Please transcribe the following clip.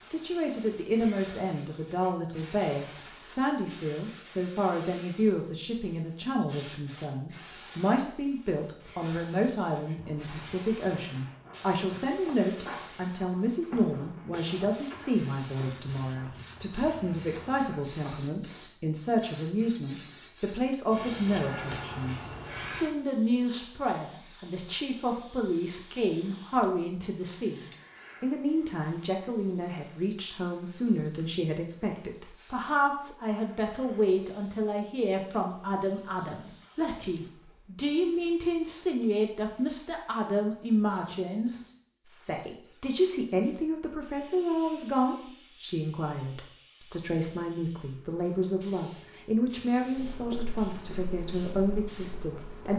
Situated at the innermost end of a dull little bay, Sandyseal, so far as any view of the shipping in the Channel was concerned, might have been built on a remote island in the Pacific Ocean. I shall send a note and tell Mrs. Norman why she doesn't see my boys tomorrow. To persons of excitable temperament, in search of amusement, the place offered no attractions. Soon the news spread, and the Chief of Police came hurrying to the scene. In the meantime, Jacquelina had reached home sooner than she had expected. Perhaps I had better wait until I hear from Adam. Letty, do you mean to insinuate that Mr. Adam imagines? Say, did you see anything of the Professor while I was gone? She inquired. Mr. Tray smiled meekly, the labours of love, in which Marian sought at once to forget her own existence and